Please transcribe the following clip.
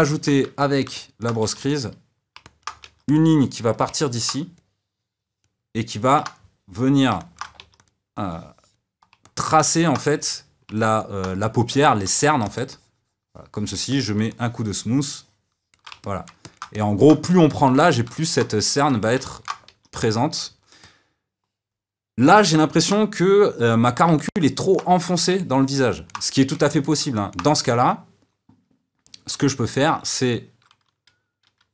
ajouter avec la brosse grise une ligne qui va partir d'ici et qui va venir tracer en fait la paupière, les cernes en fait. Voilà, comme ceci, je mets un coup de smooth. Voilà. Et en gros, plus on prend de l'âge et plus cette cerne va être présente. Là, j'ai l'impression que ma caroncule est trop enfoncée dans le visage. Ce qui est tout à fait possible. Hein. Dans ce cas-là, ce que je peux faire, c'est